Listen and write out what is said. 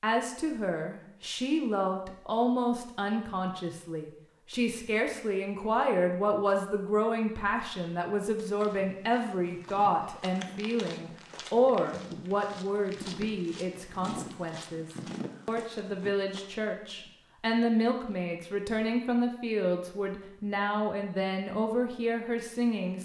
As to her, she loved almost unconsciously. She scarcely inquired what was the growing passion that was absorbing every thought and feeling, or what were to be its consequences. The porch of the village church, and the milkmaids returning from the fields would now and then overhear her singing